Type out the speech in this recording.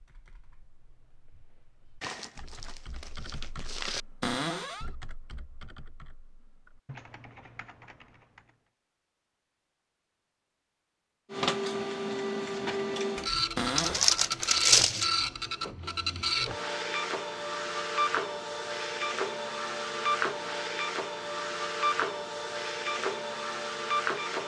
(no speech)